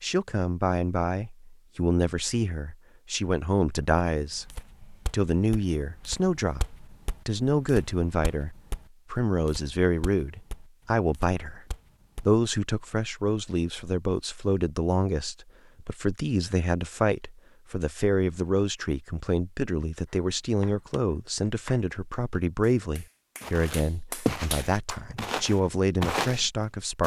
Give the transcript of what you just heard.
She'll come by and by. You will never see her. She went home to dyes. Till the new year, Snowdrop. 'Tis no good to invite her. Primrose is very rude. I will bite her. Those who took fresh rose leaves for their boats floated the longest, but for these they had to fight, for the fairy of the rose tree complained bitterly that they were stealing her clothes and defended her property bravely. Here again, and by that time she will have laid in a fresh stock of sparkles.